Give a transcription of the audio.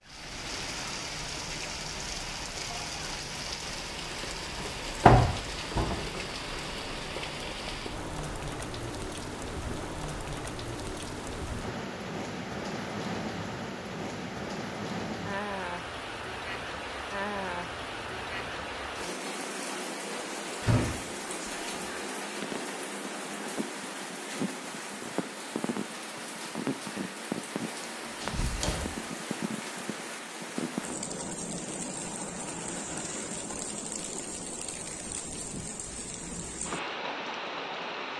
(no speech)